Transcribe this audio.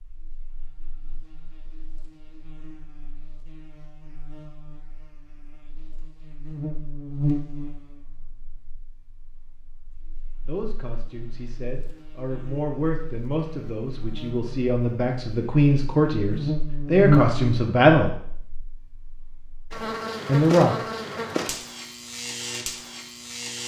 Those costumes, he said, are of more worth than most of those which you will see on the backs of the Queen's courtiers. They are costumes of battle. And the rock.